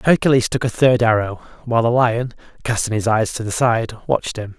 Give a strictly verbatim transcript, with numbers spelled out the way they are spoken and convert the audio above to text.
Hercules took a third arrow, while the lion, casting his eyes to the side, watched him.